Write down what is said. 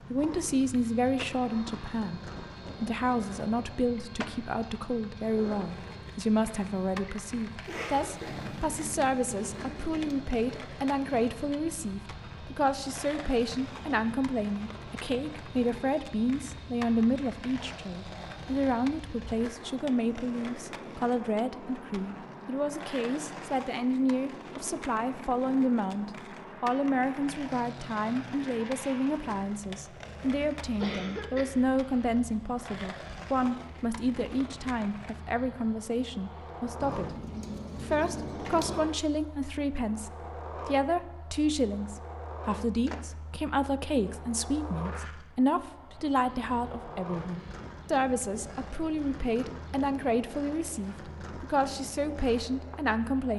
The winter season is very short in Japan, and the houses are not built to keep out the cold very well, as you must have already perceived. Thus, Hussey's services are poorly repaid and ungratefully received, because she's so patient and uncomplaining. A cake made of red beans lay on the middle of each tray, and around it were placed sugar maple leaves, colored red and green. It was a case, said the engineer, of supply following demand. All Americans required time and labor-saving appliances, and they obtained them. There was no condensing possible. One must either each time have every conversation or stop it. The first cost 1 shilling and 3 pence, the other 2 shillings. After these came other cakes and sweetmeats, enough to delight the heart of everyone. Services are poorly repaid and ungratefully received, because she's so patient and uncomplaining.